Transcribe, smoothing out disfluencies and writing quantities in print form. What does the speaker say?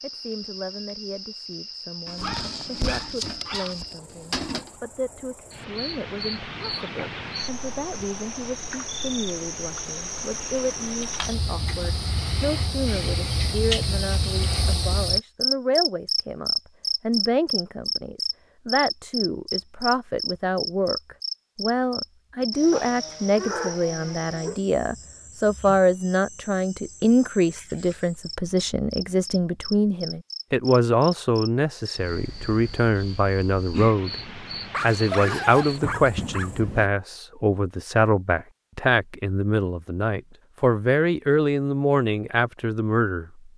It seemed to Levin that he had deceived someone, that he ought to explain something, but that to explain it was impossible, and for that reason he was continually blushing, was ill at ease and awkward. No sooner were the spirit monopolies abolished than the railways came up, and banking companies. That, too, is profit without work. Well, I do act negatively on that idea, so far as not trying to increase the difference of position existing between him and... It was also necessary to return by another road, as it was out of the question to pass over the Saddleback tack in the middle of the night. For very early in the morning after the murder,